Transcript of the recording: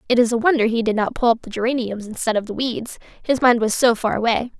It is a wonder he did not pull up the geraniums instead of the weeds. His mind was so far away.